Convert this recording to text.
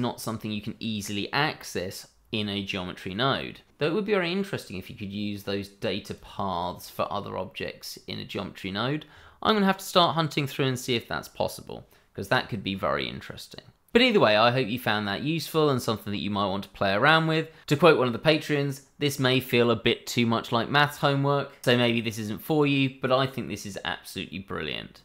not something you can easily access in a geometry node. Though it would be very interesting if you could use those data paths for other objects in a geometry node. I'm going to have to start hunting through and see if that's possible, because that could be very interesting. But either way, I hope you found that useful and something that you might want to play around with. To quote one of the patrons, this may feel a bit too much like maths homework, so maybe this isn't for you, but I think this is absolutely brilliant.